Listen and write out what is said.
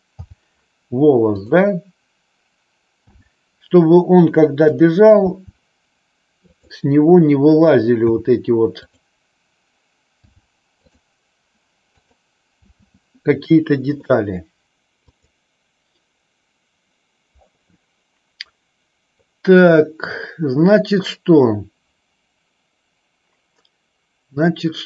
волос, да, чтобы он, когда бежал, с него не вылазили вот эти вот какие-то детали. Так, значит что?